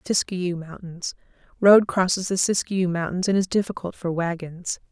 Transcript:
Siskiyou Mountains. Road crosses the Siskiyou Mountains and is difficult for wagons.